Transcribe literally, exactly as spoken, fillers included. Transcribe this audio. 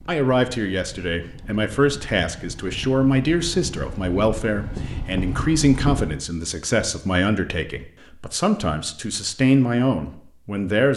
I arrived here yesterday, and my first task is to assure my dear sister of my welfare and increasing confidence in the success of my undertaking, but sometimes to sustain my own when theirs